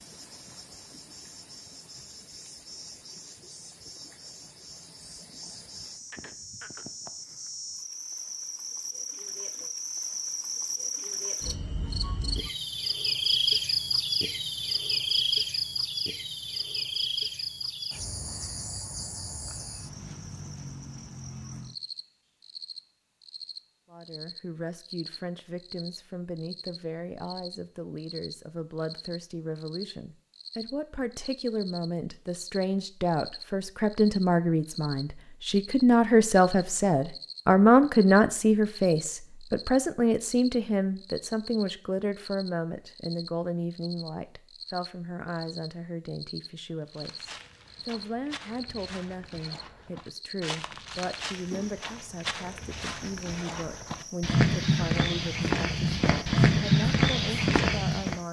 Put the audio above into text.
Who rescued French victims from beneath the very eyes of the leaders of a bloodthirsty revolution. At what particular moment the strange doubt first crept into Marguerite's mind, she could not herself have said. Armand could not see her face, but presently it seemed to him that something which glittered for a moment in the golden evening light fell from her eyes onto her dainty fichu of lace. Chauvelin had told her nothing, it was true, but she remembered how sarcastic and evil he looked when she could finally with his actions. She had not told anything about Armand.